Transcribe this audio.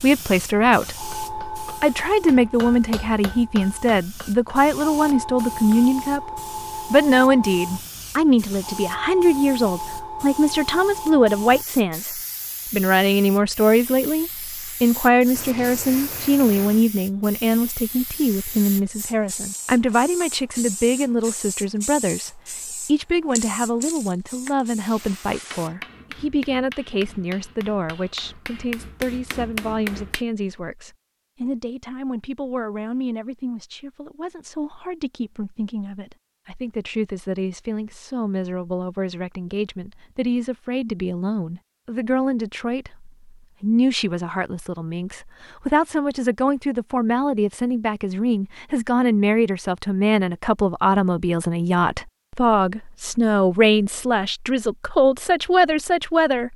We had placed her out. I tried to make the woman take Hattie Heaphy instead, the quiet little one who stole the communion cup. But no, indeed. I mean to live to be 100 years old, like Mr. Thomas Blewett of White Sands. Been writing any more stories lately? Inquired Mr. Harrison genially one evening when Anne was taking tea with him and Mrs. Harrison. I'm dividing my chicks into big and little sisters and brothers, each big one to have a little one to love and help and fight for. He began at the case nearest the door, which contains 37 volumes of Pansy's works. In the daytime, when people were around me and everything was cheerful, it wasn't so hard to keep from thinking of it. I think the truth is that he is feeling so miserable over his wrecked engagement that he is afraid to be alone. The girl in Detroit, I knew she was a heartless little minx. Without so much as going through the formality of sending back his ring, has gone and married herself to a man in a couple of automobiles and a yacht. Fog, snow, rain, slush, drizzle, cold, such weather, such weather.